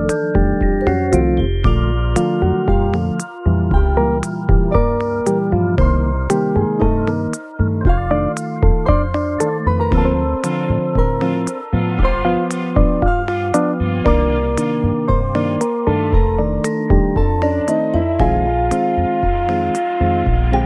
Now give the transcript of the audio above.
(no speech)